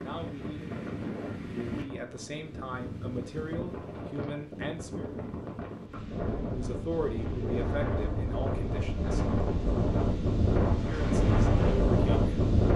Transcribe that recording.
Now we need to be at the same time a material, human, and spiritual, whose authority will be effective in all conditions. Appearances overcame him.